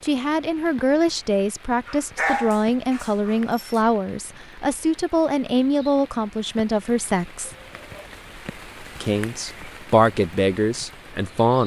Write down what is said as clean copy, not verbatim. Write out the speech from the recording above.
She had in her girlish days practiced the drawing and coloring of flowers, a suitable and amiable accomplishment of her sex. Canes, bark at beggars, and fawns